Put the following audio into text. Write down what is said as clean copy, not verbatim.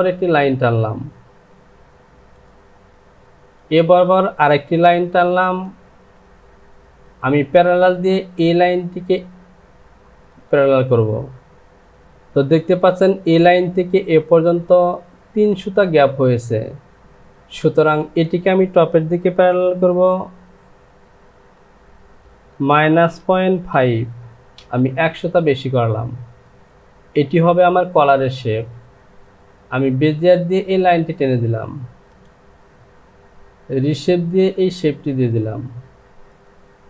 একটি লাইন টানলাম, এ বরাবর আরেকটি লাইন টানলাম। আমি প্যারালাল দিয়ে এই লাইনটিকে প্যারালাল করব। তো দেখতে পাচ্ছেন এই লাইন থেকে এ পর্যন্ত 3 সুতা গ্যাপ হয়েছে, সুতরাং এটিকে আমি টপের দিকে প্যারালাল করব। -0.5 আমি 1 সুতা বেশি করলাম, এটি হবে আমার কলারের শেপ। আমি বেজিয়ার দিয়ে এই লাইনটি টেনে দিলাম, রিশেপ দিয়ে এই শেপটি দিয়ে দিলাম।